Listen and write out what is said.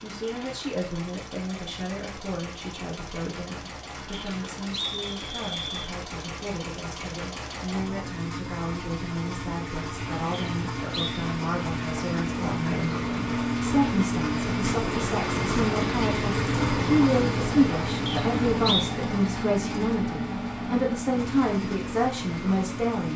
No sooner had she opened it than with a shudder of horror she tried to throw it down. She found that some mysterious power compelled her to hold it against her will, and during that time Sir Gawain gave her many sad looks that all women but looked on and marvelled how Sir Launcelot might endure them. Circumstance of the softer sex is somewhat powerful, peculiarly distinguished for every vice that can disgrace humanity, and at the same time for the exertion of the most daring